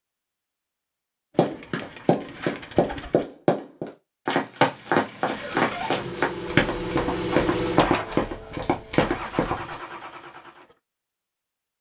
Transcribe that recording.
(no speech)